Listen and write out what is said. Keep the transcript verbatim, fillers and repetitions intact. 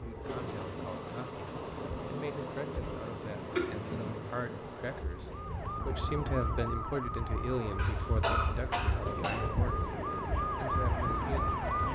cocktails called coffee. It made his breakfast out of that and some hard crackers, which seem to have been imported into Ilium before the introduction of the iron horse. Into that